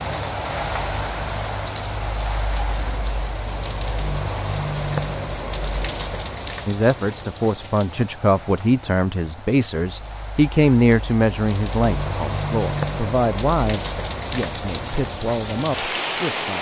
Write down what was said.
his efforts to force upon Chichikov what he termed his basers, he came near to measuring his length upon the floor. Provide wives, yes, make Pip swallow them up, with